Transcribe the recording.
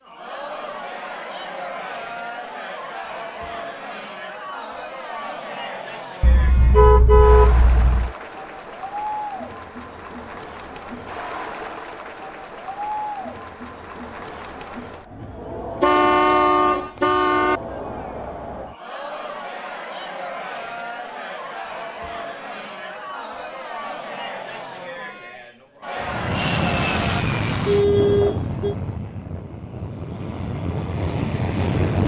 (no speech)